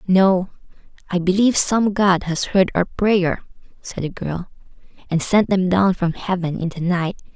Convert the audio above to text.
"No, I believe some god has heard our prayer," said the girl, "and sent them down from heaven in the night